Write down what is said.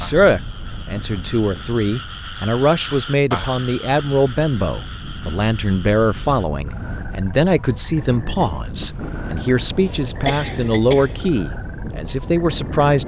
"Sir," answered 2 or 3, and a rush was made upon the Admiral Benbow, the lantern-bearer following, and then I could see them pause and hear speeches passed in a lower key, as if they were surprised